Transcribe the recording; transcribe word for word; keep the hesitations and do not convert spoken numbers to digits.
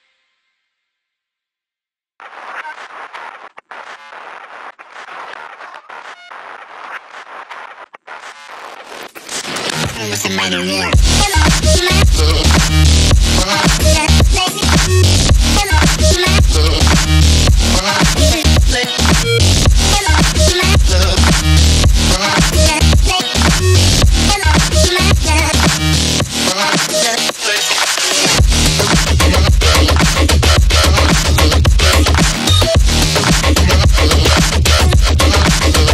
(no speech)